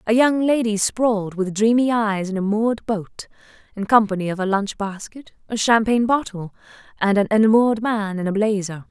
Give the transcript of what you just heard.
A young lady sprawled with dreamy eyes in a moored boat, in company of a lunch basket, a champagne bottle, and an enamoured man in a blazer.